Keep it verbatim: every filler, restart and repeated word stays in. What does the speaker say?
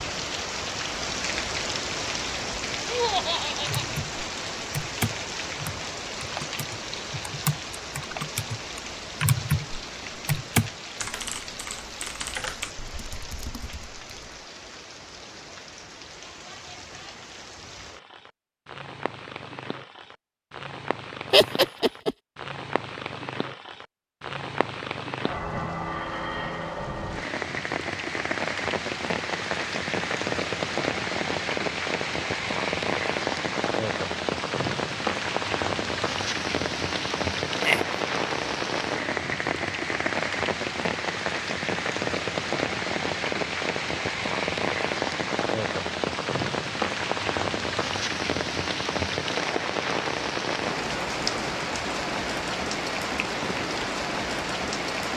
(no speech)